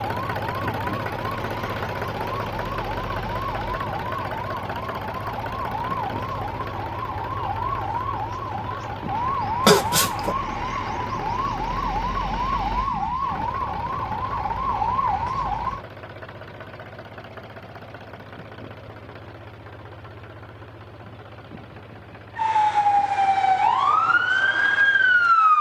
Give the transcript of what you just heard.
(no speech)